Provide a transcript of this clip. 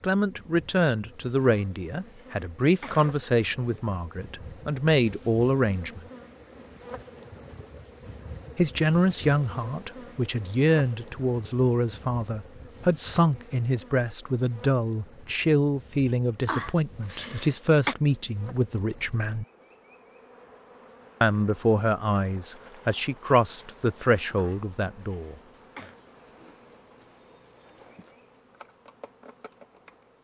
Clement returned to the Reindeer, had a brief conversation with Margaret, and made all arrangements. His generous young heart, which had yearned towards Laura's father, had sunk in his breast with a dull, chill feeling of disappointment at his first meeting with the rich man. Before her eyes as she crossed the threshold of that door.